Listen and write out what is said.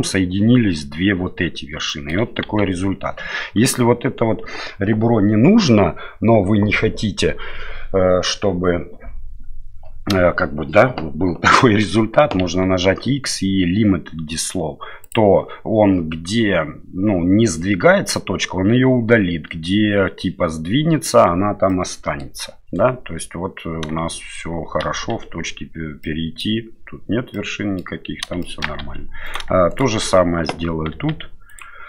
соединились две вот эти вершины. И вот такой результат. Если вот это вот ребро не нужно, но вы не хотите, чтобы как бы, да, был такой результат, можно нажать X и Limited Dissolve, то он где, ну, не сдвигается точка, он ее удалит, где типа сдвинется, она там останется, да, то есть вот у нас все хорошо в точке перейти, тут нет вершин никаких, там все нормально. То же самое сделаю тут.